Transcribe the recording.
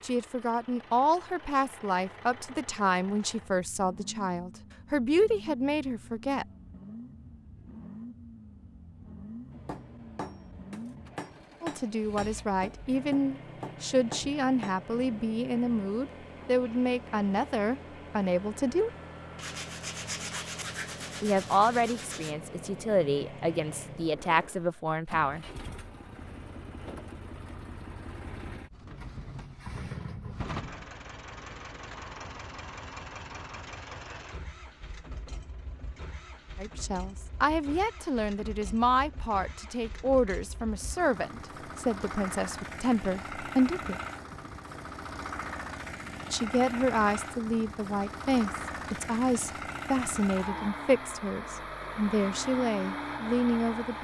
She had forgotten all her past life up to the time when she first saw the child. Her beauty had made her forget. To do what is right, even should she unhappily be in a mood that would make another unable to do. We have already experienced its utility against the attacks of a foreign power. Shells. I have yet to learn that it is my part to take orders from a servant, said the princess with temper, and did it. She get her eyes to leave the white face. Its eyes fascinated and fixed hers, and there she lay, leaning over the bed.